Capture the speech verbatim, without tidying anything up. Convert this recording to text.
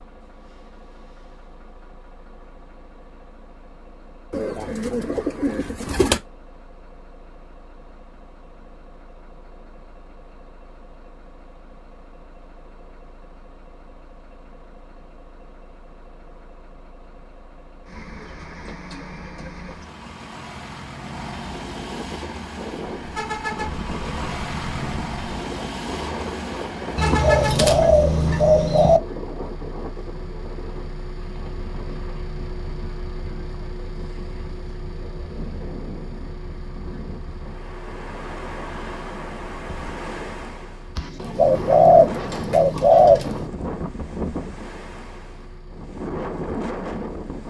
(no speech)